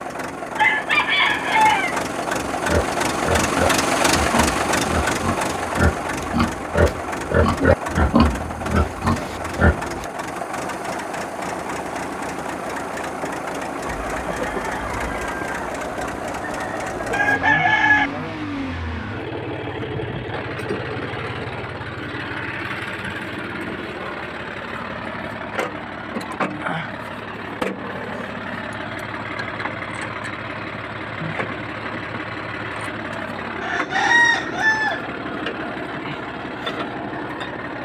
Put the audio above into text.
(no speech)